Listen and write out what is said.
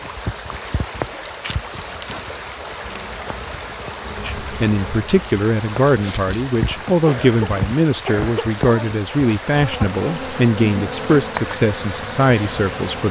and in particular at a garden party which, although given by a minister, was regarded as really fashionable and gained its first success in society circles for